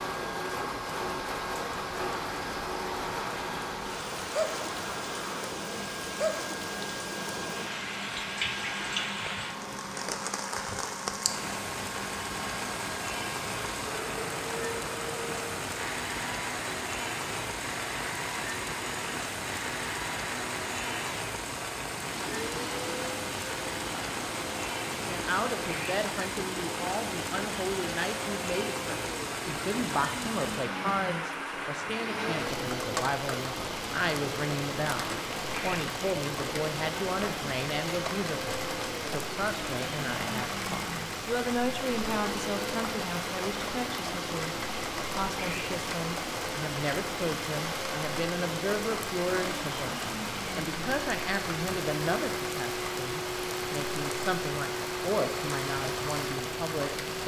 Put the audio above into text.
Out of his bed, hunting all the unholy nights he's made it for. He couldn't box him or play cards or stand a chance against a rival. I was ringing the bell. Corny told me the boy had you on his brain and was musical. So Crossway and I have a talk. You are the notary in town to sell the country house I wish to purchase with you. Cross went to kiss him. I have never told him. I have been an observer of your temper. And because I apprehended another catastrophe, making something like or, to my knowledge, one being published